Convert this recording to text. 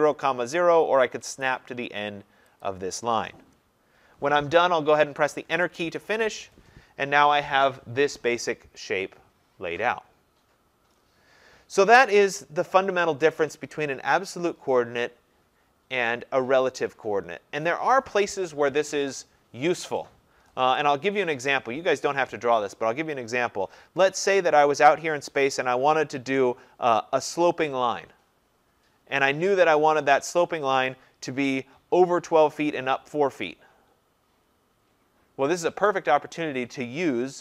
0, 0, or I could snap to the end of this line. When I'm done, I'll go ahead and press the Enter key to finish, and now I have this basic shape laid out. So that is the fundamental difference between an absolute coordinate and a relative coordinate. And there are places where this is useful. And I'll give you an example. You guys don't have to draw this, but I'll give you an example. Let's say that I was out here in space and I wanted to do a sloping line. And I knew that I wanted that sloping line to be over 12 feet and up 4 feet. Well, this is a perfect opportunity to use